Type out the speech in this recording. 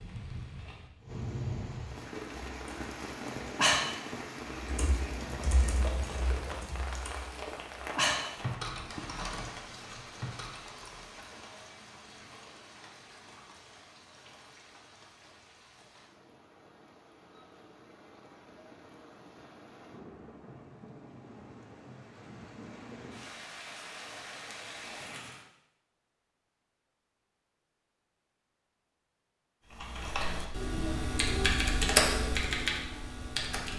(no speech)